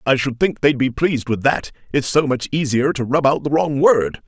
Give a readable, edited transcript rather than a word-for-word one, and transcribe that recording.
I should think they'd be pleased with that. It's so much easier to rub out the wrong word.